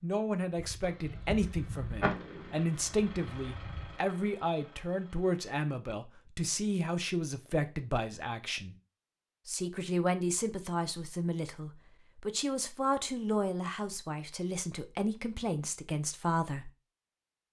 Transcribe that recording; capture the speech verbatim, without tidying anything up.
No one had expected anything from him, and instinctively, every eye turned towards Amabel to see how she was affected by his action. Secretly, Wendy sympathized with him a little, but she was far too loyal a housewife to listen to any complaints against father.